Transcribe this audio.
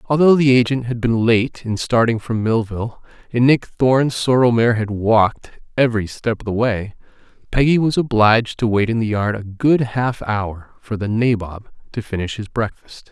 Although the agent had been late in starting from Millville, and Nick Thorne's sorrel mare had walked every step of the way, Peggy was obliged to wait in the yard a good half hour for the nabob to finish his breakfast.